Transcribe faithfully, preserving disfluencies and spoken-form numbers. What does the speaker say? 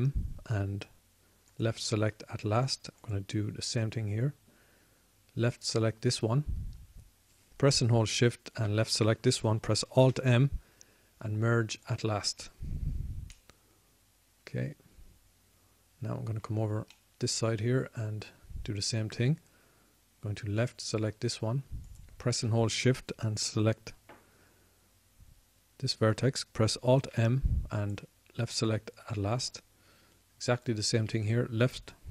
and left select at last. I'm going to do the same thing here. Left select this one, press and hold shift and left select this one, press alt M and merge at last. Okay, now I'm going to come over this side here and do the same thing. I'm going to left select this one, press and hold shift and select this vertex, press alt M and left select at last. Exactly the same thing here, left